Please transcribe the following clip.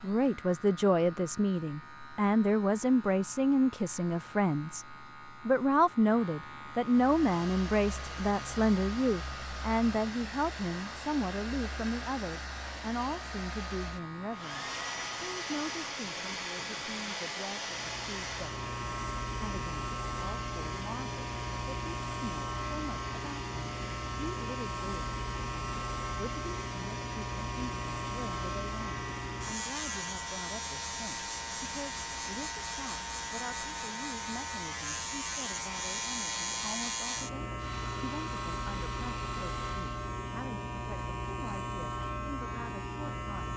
Great was the joy at this meeting, and there was embracing and kissing of friends. But Ralph noted that no man embraced that slender youth, and that he held him somewhat aloof from the others, and all seemed to do him reverence. There was no distinction here between the dress of the two sexes, and again all four marveled that he should know so much about them, these little girls. Good to be seen that people inquire wherever they went. I'm glad you have brought up this point, because it is a fact that our people use mechanisms instead of bodily energy almost altogether. Preventing them under pressure, so to speak, having to protect the whole idea seemed a rather short time